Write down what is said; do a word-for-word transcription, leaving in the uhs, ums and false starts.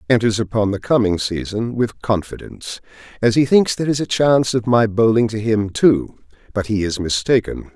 enters upon the coming season with confidence, as he thinks there is a chance of my bowling to him too, but he is mistaken.